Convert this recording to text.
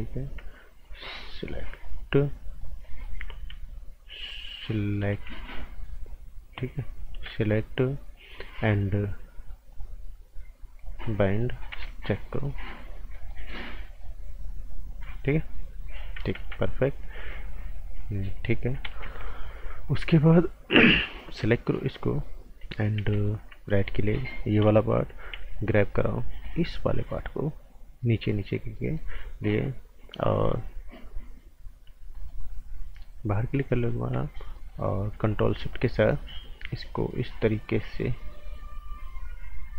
select, ठीक है, select and bind check करो, ठीक है, ठीक, परफेक्ट, ठीक है। उसके बाद सेलेक्ट करो इसको एंड राइट के लिए ये वाला पार्ट ग्रैब कराओ, इस वाले पार्ट को नीचे नीचे के लिए और बाहर क्लिक कर लो दोबारा और कंट्रोल शिफ्ट के साथ इसको इस तरीके से